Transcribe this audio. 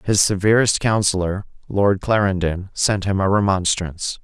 His severest counselor, Lord Clarendon, sent him a remonstrance.